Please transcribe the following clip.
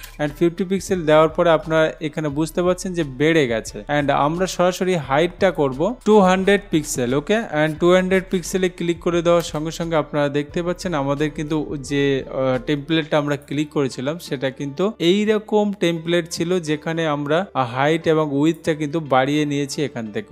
And 50 pixel দেওয়ার পরে আপনারা এখানে বুঝতে পারছেন যে বেড়ে গেছে। এন্ড আমরা সরাসরি হাইটটা করব 200 পিক্সেল। ওকে, এন্ড 200 পিক্সেলে ক্লিক করে দেওয়ার সঙ্গে সঙ্গে আপনারা দেখতে পাচ্ছেন আমাদের কিন্তু যে টেমপ্লেটটা আমরা ক্লিক করেছিলাম সেটা কিন্তু এইরকম টেমপ্লেট ছিল, যেখানে আমরা হাইট এবং উইথটা কিন্তু বাড়িয়ে নিয়েছি এখান থেকে।